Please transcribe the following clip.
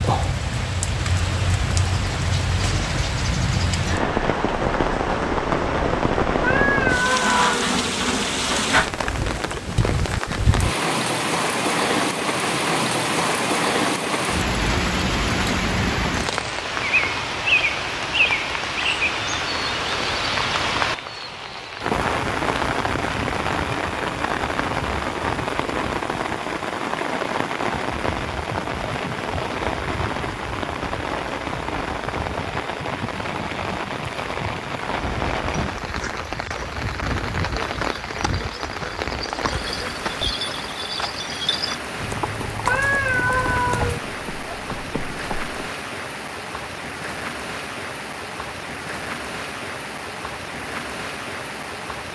(no speech)